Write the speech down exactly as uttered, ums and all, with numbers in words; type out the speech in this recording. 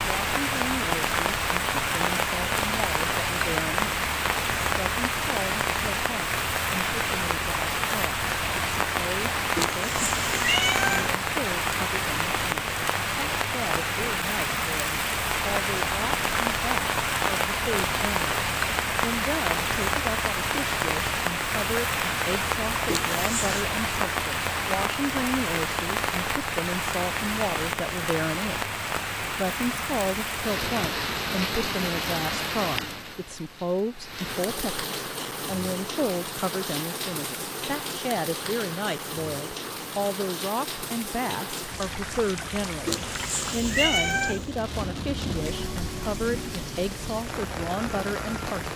When done, take it up on a fish dish and cover it with egg sauce with brown butter and ketchup. Wash and drain the oysters and cook them in salt and water that will bear an egg. Let them scald till plump and put them in a glass jar with some cloves and whole peppers, and when cold, cover them with vinegar. Fat shad is very nice boiled, although rock and bass are preferred generally. When done, take it up on a fish dish and cover it with egg sauce with drawn butter and parsley.